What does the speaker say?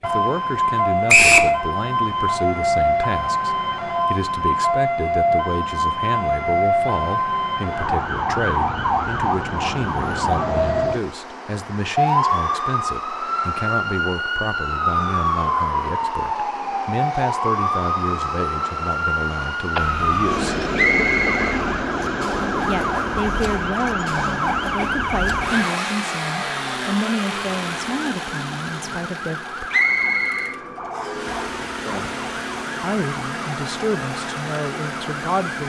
If the workers can do nothing but blindly pursue the same tasks, it is to be expected that the wages of hand labor will fall, in a particular trade, into which machinery is suddenly introduced. As the machines are expensive and cannot be worked properly by men not highly expert, men past 35 years of age have not been allowed to learn their use. Yet they fared well in the war, for they could fight and drink and sing, and many of them smiled upon them in spite of their irony and disturbance to know if Sir Godfrey